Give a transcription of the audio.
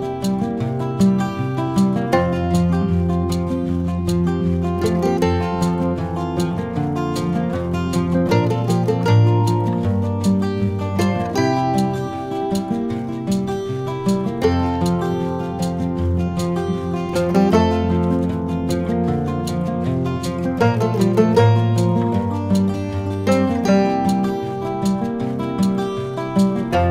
(no speech)